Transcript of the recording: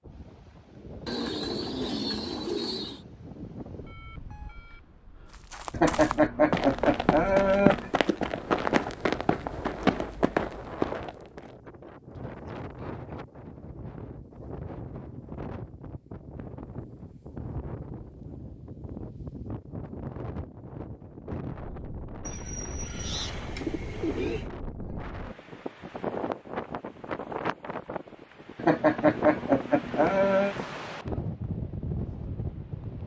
(no speech)